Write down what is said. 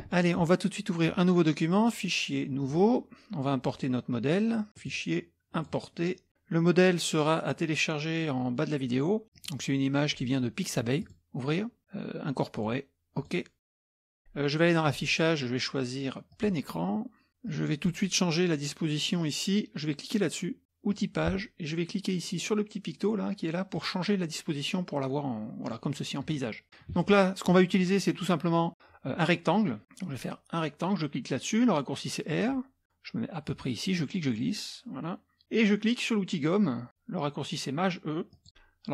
Allez, on va tout de suite ouvrir un nouveau document, fichier nouveau, on va importer notre modèle, fichier importer. Le modèle sera à télécharger en bas de la vidéo, donc c'est une image qui vient de Pixabay, ouvrir, incorporer, ok. Je vais aller dans l'affichage, je vais choisir plein écran, je vais tout de suite changer la disposition ici, je vais cliquer là-dessus, outils page, et je vais cliquer ici sur le petit picto là qui est là pour changer la disposition pour l'avoir en, voilà, comme ceci en paysage. Donc là, ce qu'on va utiliser, c'est tout simplement un rectangle. Donc je vais faire un rectangle, je clique là-dessus, le raccourci c'est R, je me mets à peu près ici, je clique, je glisse, voilà. Et je clique sur l'outil gomme, le raccourci c'est Maj E.